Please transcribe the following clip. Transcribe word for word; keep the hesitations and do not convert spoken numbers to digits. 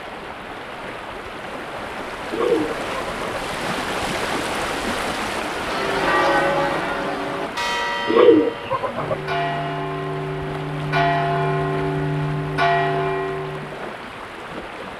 (no speech)